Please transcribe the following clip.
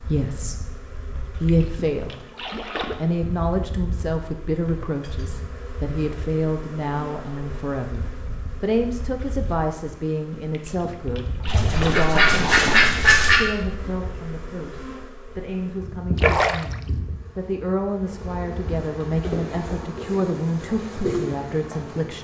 Yes, he had failed, and he acknowledged to himself with bitter reproaches that he had failed now and forever. But Ames took his advice as being in itself good, and resolved to still had felt from the first that Ames was coming to his end, that the Earl and the Squire together were making an effort to cure the wound too quickly after its infliction.